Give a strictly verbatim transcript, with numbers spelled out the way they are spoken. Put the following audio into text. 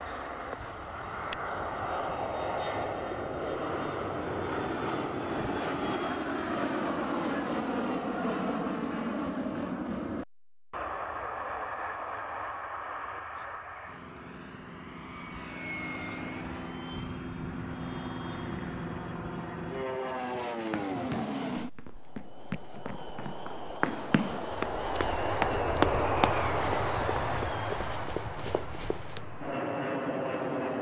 (no speech)